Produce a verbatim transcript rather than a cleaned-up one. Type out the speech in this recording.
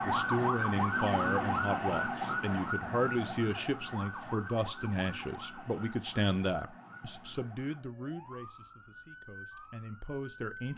was still raining fire and hot rocks, and you could hardly see a ship's length for dust and ashes, but we could stand that. Subdued the rude races of the seacoast and imposed their ancient